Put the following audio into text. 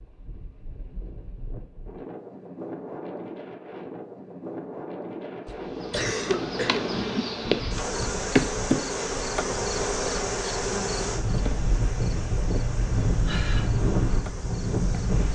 (no speech)